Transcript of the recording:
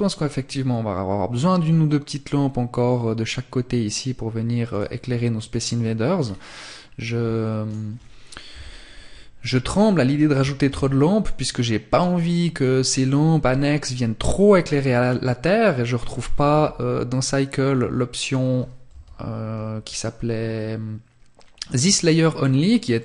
Je pense qu'effectivement on va avoir besoin d'une ou deux petites lampes encore de chaque côté ici pour venir éclairer nos Space Invaders. Je tremble à l'idée de rajouter trop de lampes puisque j'ai pas envie que ces lampes annexes viennent trop éclairer la Terre, et je retrouve pas dans Cycle l'option qui s'appelait This Layer Only, qui est